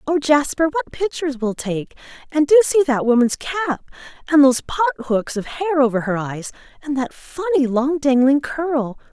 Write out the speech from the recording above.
Oh, Jasper, what pictures we'll take! And do see that woman's cap, and those pot hooks of hair over her eyes, and that funny long dangling curl.